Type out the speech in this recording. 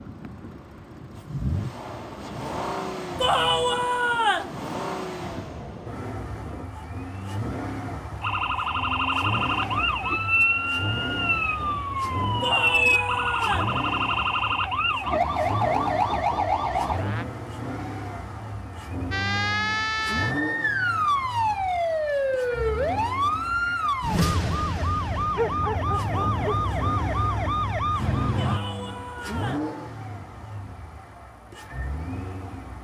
Forward!